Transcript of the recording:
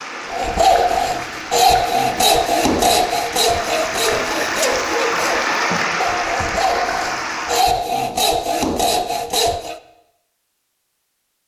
(no speech)